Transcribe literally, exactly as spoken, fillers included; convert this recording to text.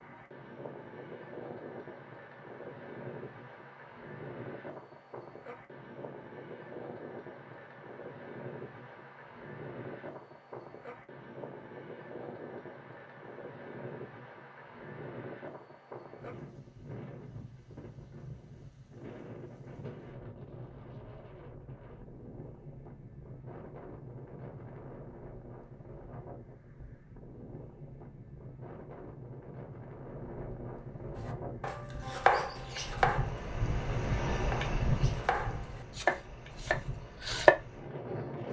(no speech)